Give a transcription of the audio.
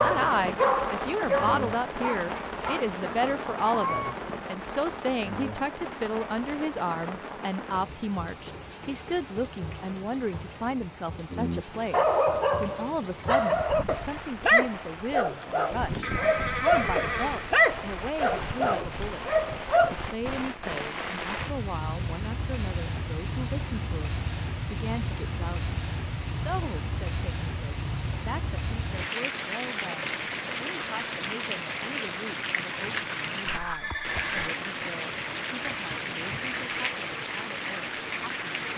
If you are bottled up here, it is the better for all of us." And so saying, he tucked his fiddle under his arm, and off he marched. He stood looking and wondering to find himself in such a place, when all of a sudden, something came with a whiz and a rush, caught him by the belt, and away he flew like a bullet. He played, and after a while, one after another of those who listened to him began to get drowsy. "So," said St. Nicholas, "that's a piece of work well done. We taught the maiden through the roots of the oak tree nearby, and it was there. People had raised their pockets out of earth,